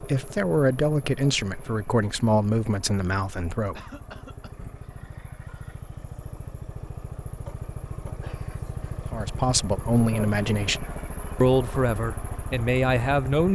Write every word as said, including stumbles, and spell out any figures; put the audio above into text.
If there were a delicate instrument for recording small movements in the mouth and throat. As far as possible, only in imagination. World forever, and may I have no